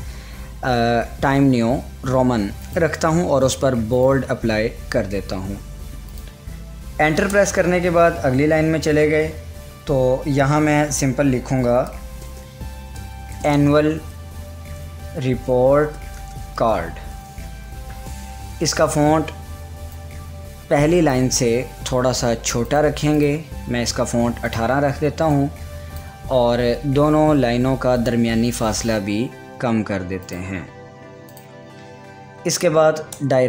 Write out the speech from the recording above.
Time new Roman रखता हूँ और उस पर बोल्ड अप्लाई कर देता हूँ। एंटर प्रेस करने के बाद अगली लाइन में चले गए तो यहाँ मैं सिंपल लिखूँगा एनुअल रिपोर्ट कार्ड। इसका फ़ॉन्ट पहली लाइन से थोड़ा सा छोटा रखेंगे। मैं इसका फ़ॉन्ट 18 रख देता हूँ और दोनों लाइनों का दरमियानी फासला भी कम कर देते हैं। इसके बाद